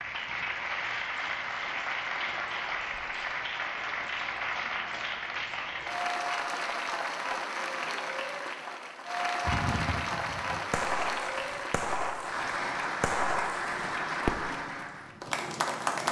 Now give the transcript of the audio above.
(no speech)